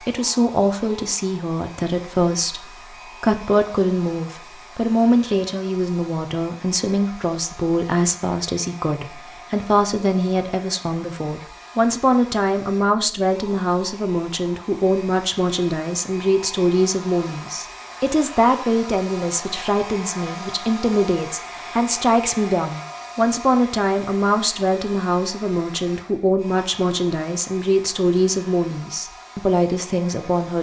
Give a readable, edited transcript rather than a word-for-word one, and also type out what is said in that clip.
It was so awful to see her that at first Cuthbert couldn't move, but a moment later he was in the water and swimming across the pool as fast as he could, and faster than he had ever swum before. Once upon a time, a mouse dwelt in the house of a merchant who owned much merchandise and great stories of movies. It is that very tenderness which frightens me, which intimidates, and strikes me down. Once upon a time, a mouse dwelt in the house of a merchant who owned much merchandise and great stories of movies. The politest things upon her